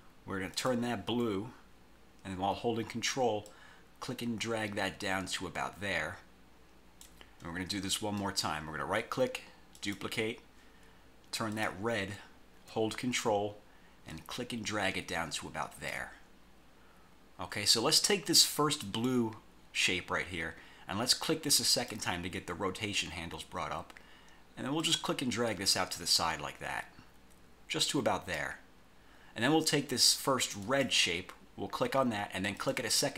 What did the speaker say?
We're going to turn that blue, and while holding Control, click and drag that down to about there. And we're going to do this one more time. We're going to right click, duplicate, turn that red, hold Control, and click and drag it down to about there. Okay, so let's take this first blue shape right here, and let's click this a second time to get the rotation handles brought up. And then we'll just click and drag this out to the side like that, just to about there. And then we'll take this first red shape, we'll click on that, and then click it a second